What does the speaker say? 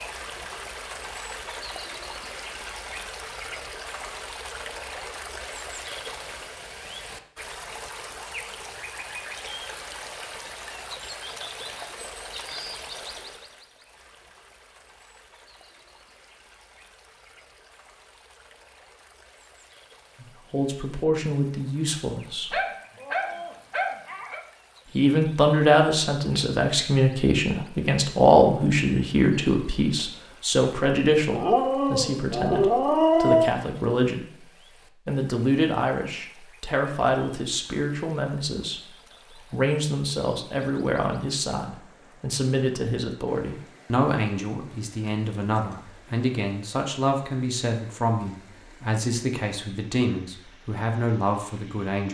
Holds proportion with the usefulness. He even thundered out a sentence of excommunication against all who should adhere to a peace so prejudicial, as he pretended, to the Catholic religion. And the deluded Irish, terrified with his spiritual menaces, ranged themselves everywhere on his side and submitted to his authority. No angel is the end of another, and again such love can be severed from him, as is the case with the demons, who have no love for the good angel.